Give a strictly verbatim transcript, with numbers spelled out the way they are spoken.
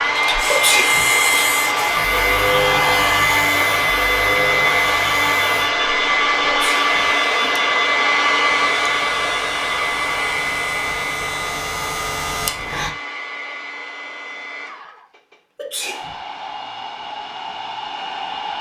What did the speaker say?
(no speech)